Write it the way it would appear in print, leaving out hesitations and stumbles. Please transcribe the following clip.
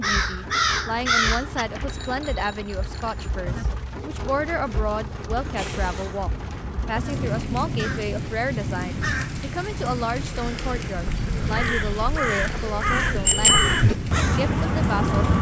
beauty, lying on one side of a splendid avenue of Scotch firs, which border a broad, well-kept gravel walk. Passing through a small gateway of rare design, we come into a large stone courtyard, lined with a long array of colossal stone lanterns, gifts of the vassals of